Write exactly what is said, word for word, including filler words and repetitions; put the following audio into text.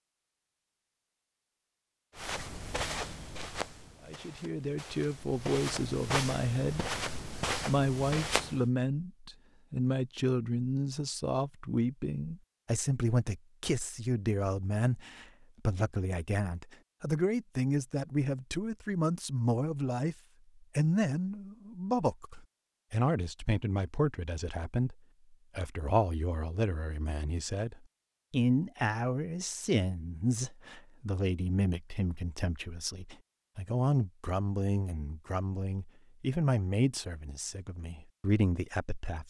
I should hear their tearful voices over my head, my wife's lament, and my children's soft weeping. I simply want to kiss you, dear old man, but luckily I can't. The great thing is that we have two or three months more of life, and then babok. An artist painted my portrait as it happened. After all, you're a literary man, he said. In our sins, the lady mimicked him contemptuously. I go on grumbling and grumbling. Even my maidservant is sick of me. Reading the epitaph